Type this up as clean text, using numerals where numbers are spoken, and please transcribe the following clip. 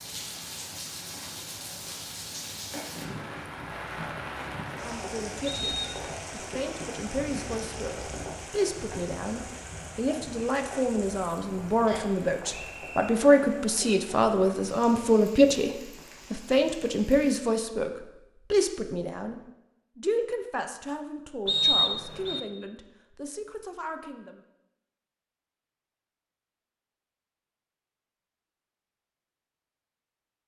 Very close to it. Please put me down. He lifted the light form in his arms and bore it from the boat. But before he could proceed farther with his arm full of pity, a faint but imperious voice spoke. Please put me down. Do you confess to having told Charles, King of England, the secrets of our kingdom?